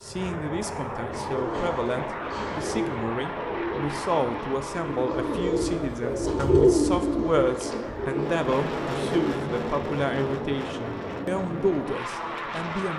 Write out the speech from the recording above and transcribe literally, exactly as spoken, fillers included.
Seeing this context so prevalent, the Signory resolved to assemble a few citizens and with soft words endeavor to soothe the popular irritation. Their own daughters, and be